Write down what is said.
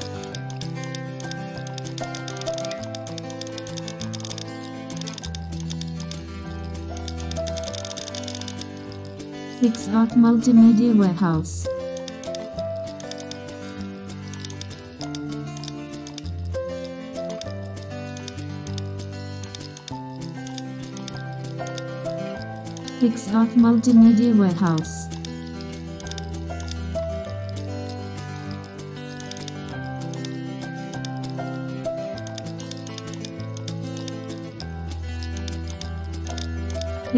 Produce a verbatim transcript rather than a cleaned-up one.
PixArt Multimedia Warehouse. PixArt Multimedia Warehouse.